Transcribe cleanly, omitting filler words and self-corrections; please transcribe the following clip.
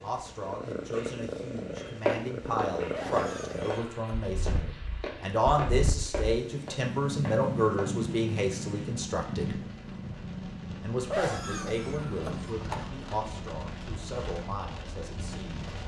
Ostrog had chosen a huge, commanding pile of crushed and overthrown masonry, and on this a stage of timbers and metal girders was being hastily constructed, and was presently able and willing to accompany Ostrog through several miles, as it seemed,